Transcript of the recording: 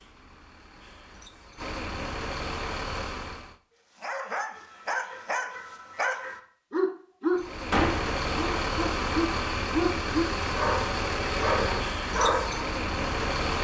(no speech)